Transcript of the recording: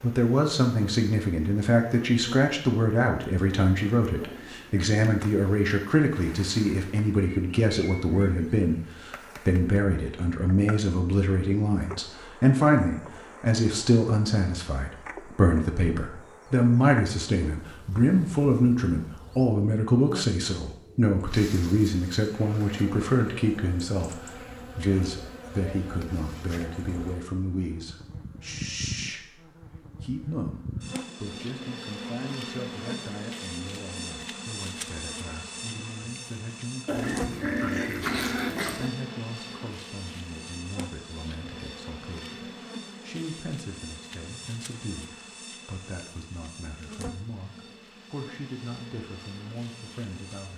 But there was something significant in the fact that she scratched the word out every time she wrote it, examined the erasure critically to see if anybody could guess at what the word had been, then buried it under a maze of obliterating lines, and finally, as if still unsatisfied, burned the paper. "They're mighty sustaining, brim full of nutriment. All the medical books say so." No particular reason except one which he preferred to keep to himself, viz., that he could not bear to be away from Louise. Shh! Keep mum. But just don't confine yourself to that diet and you're all right. The white bed at last, with a mind that had been and had lost corresponding with a morbid romantic exaltation. She was pensive the next day and subdued, but that was not matter for remark, for she did not differ from the mournful friends about